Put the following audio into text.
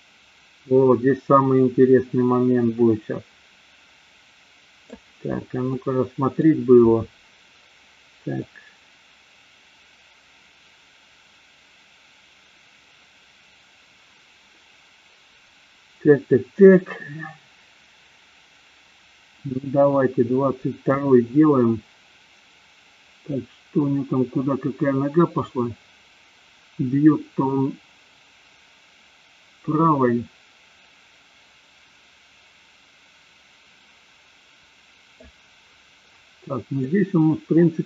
Вот здесь самый интересный момент будет сейчас. Так, а ну-ка рассмотреть бы его. Так. Так. Ну, давайте 22 делаем. Так, что у него там, куда какая нога пошла? Бьет-то он правой. Так, ну здесь он, в принципе,